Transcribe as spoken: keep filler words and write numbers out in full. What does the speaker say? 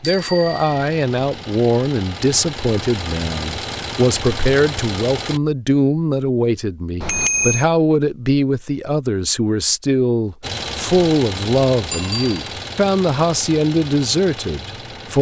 Therefore I, an outworn and disappointed man, was prepared to welcome the doom that awaited me. But how would it be with the others who were still full of love and youth? I found the hacienda deserted.